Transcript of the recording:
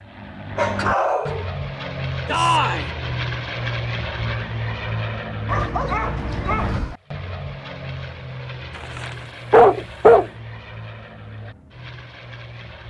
Die!